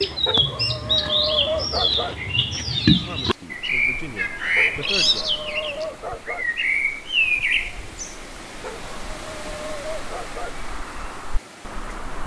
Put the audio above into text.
Virginia, the third guest.